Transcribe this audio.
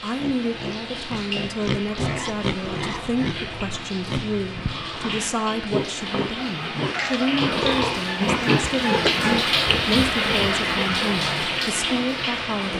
I needed all the time until the next Saturday to think the question through, to decide what should be done. The rainy Thursday was Thanksgiving Day. Most of the boys had gone home. The school had holidays.